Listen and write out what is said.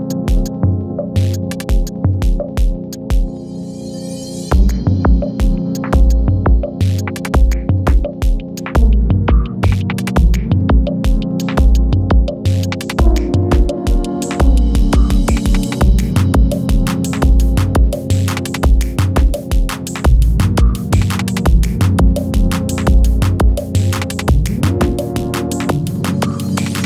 (no speech)